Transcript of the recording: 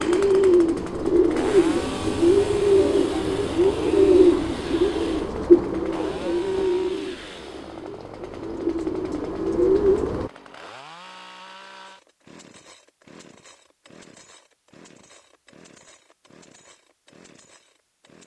(no speech)